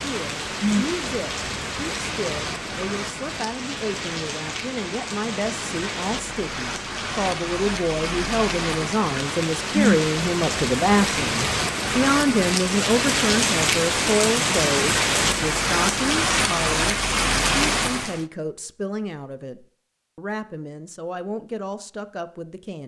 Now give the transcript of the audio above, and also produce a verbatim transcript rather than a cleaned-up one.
Here, use this. Keep still, or you'll slip out of the apron you're wrapped in and get my best suit all sticky, called the little boy who held him in his arms and was carrying him up to the bathroom. Beyond him was an overturned hamper of soiled clothes, with stockings, collars, shoes, and petticoats spilling out of it. Wrap him in so I won't get all stuck up with the candy.